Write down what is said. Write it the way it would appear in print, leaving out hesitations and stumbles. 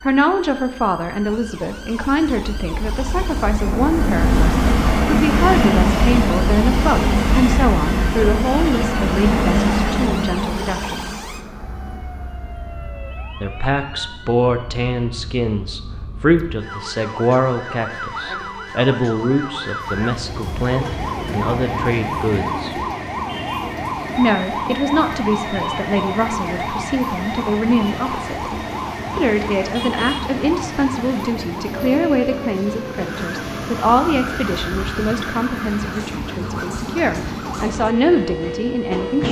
Her knowledge of her father and Elizabeth inclined her to think that the sacrifice of one pair of horses would be hardly less painful than of both, and so on through the whole list of Lady Bess's too gentle reductions. Their packs bore tanned skins, fruit of the saguaro cactus, edible roots of the mescal plant, and other trade goods. No, it was not to be supposed that Lady Russell would perceive them till they were nearly opposite. Considered it as an act of indispensable duty to clear away the claims of creditors with all the expedition which the most comprehensive retrenchments would secure, and saw no dignity in anything